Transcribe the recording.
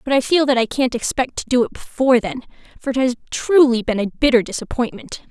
but I feel that I can't expect to do it before then, for it has truly been a bitter disappointment.